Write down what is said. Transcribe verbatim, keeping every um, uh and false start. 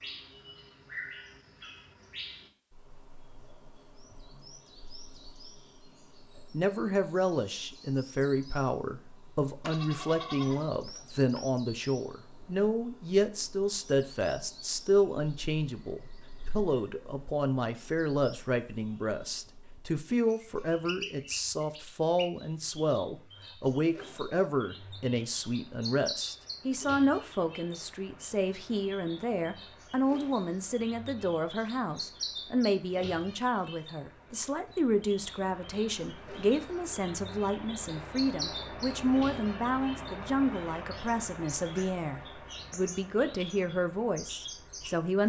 Never have relish in the fairy power Of unreflecting love than on the shore. No, yet still steadfast, still unchangeable, Pillowed upon my fair love's ripening breast, To feel for ever its soft fall and swell, Awake for ever in a sweet unrest. He saw no folk in the street, save here and there An old woman sitting at the door of her house, and maybe a young child with her. The slightly reduced gravitation gave him a sense of lightness and freedom which more than balanced the jungle-like oppressiveness of the air. It would be good to hear her voice, so he went